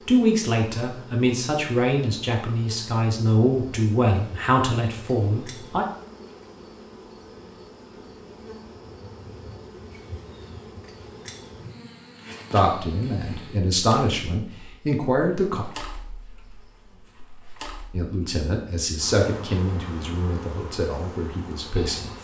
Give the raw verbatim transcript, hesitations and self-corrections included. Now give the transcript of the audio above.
Two weeks later, amid such rain as Japanese skies know all too well how to let fall, I... stopped him and, in astonishment, inquired the cause. The lieutenant, as his second came into his room at the hotel where he was pacing